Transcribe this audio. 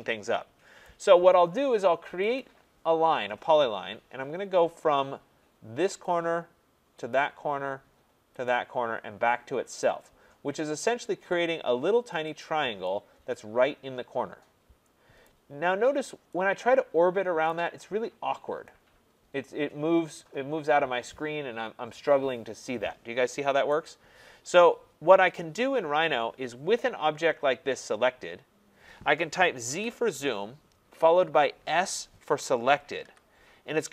things up. So what I'll do is I'll create a line, a polyline, and I'm going to go from this corner to that corner to that corner and back to itself, which is essentially creating a little tiny triangle that's right in the corner. Now notice when I try to orbit around that, it's really awkward. It moves out of my screen, and I'm struggling to see that. Do you guys see how that works? So what I can do in Rhino is, with an object like this selected, I can type Z for zoom, followed by S for selected. And it's